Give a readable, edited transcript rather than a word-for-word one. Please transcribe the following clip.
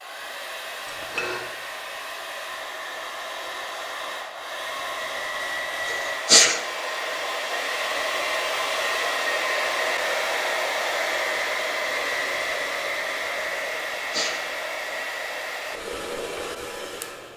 (no speech)